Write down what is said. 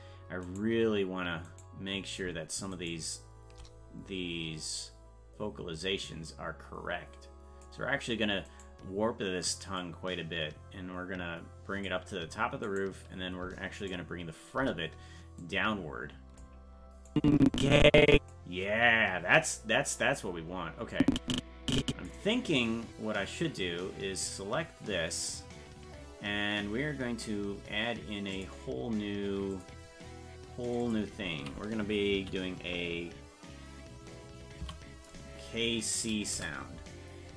I really want to make sure that some of these vocalizations are correct. So we're actually going to warp this tongue quite a bit, and we're going to bring it up to the top of the roof, and then we're actually going to bring the front of it downward. Okay. Yeah, that's what we want. Okay. I'm thinking what I should do is select this, and we're going to add in a whole new thing. We're going to be doing a KC sound.